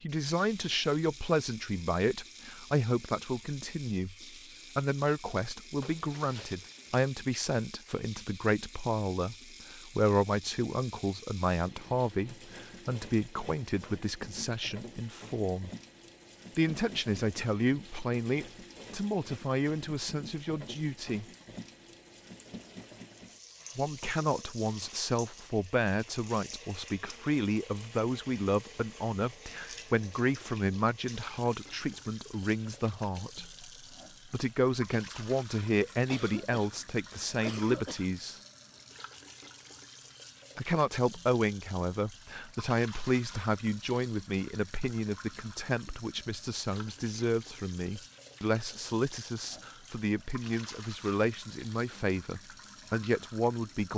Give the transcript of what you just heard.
You design to show your pleasantry by it. I hope that will continue, and then my request will be granted. I am to be sent into the great parlour, where are my 2 uncles and my Aunt Harvey, and to be acquainted with this concession in form. The intention is, I tell you plainly, to mortify you into a sense of your duty. One cannot one's self forbear to write or speak freely of those we love and honour, when grief from imagined hard treatment wrings the heart. But it goes against one to hear anybody else take the same liberties. I cannot help owning, however, that I am pleased to have you join with me in opinion of the contempt which Mr. Solmes deserves from me, less solicitous for the opinions of his relations in my favour, and yet one would be